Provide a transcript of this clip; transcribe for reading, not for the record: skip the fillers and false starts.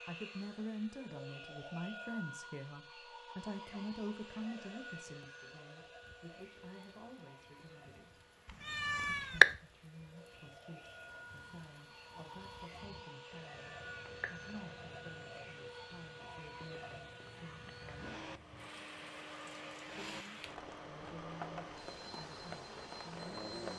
I have never entered on it with my friends here, but I cannot overcome the delicacy of the word with which I have always regarded it. Was this the sign of that forsaken child, but not as those whose powers they bear in the same time. The